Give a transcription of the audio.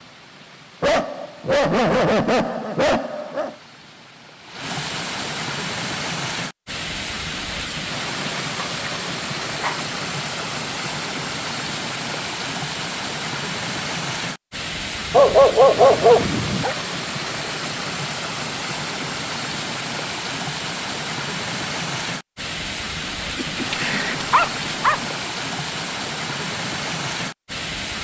(no speech)